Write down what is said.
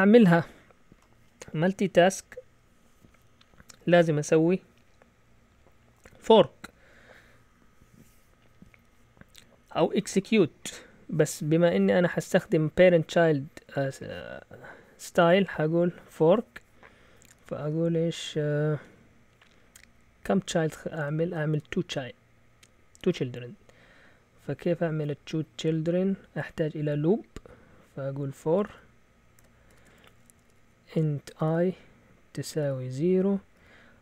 أعملها مالتي تاسك لازم أسوي فورك أو اكسكيوت، بس بما إني أنا هستخدم parent child ستايل هقول فورك، فأقول إيش كم child أعمل two children. فكيف أعمل two children؟ أحتاج إلى لوب، فأقول for int I تساوي 0